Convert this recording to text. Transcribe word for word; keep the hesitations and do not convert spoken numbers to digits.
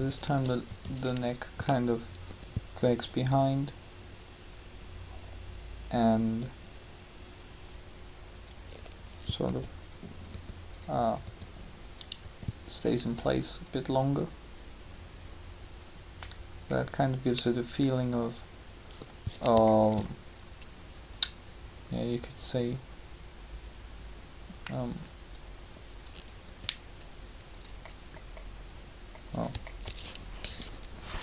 This time the, the neck kind of drags behind, and sort of uh, stays in place a bit longer. That kind of gives it a feeling of, um, yeah, you could say, um, oh,